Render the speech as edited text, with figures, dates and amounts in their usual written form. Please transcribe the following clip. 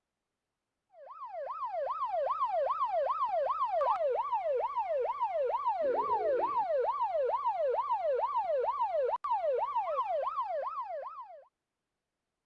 (no speech)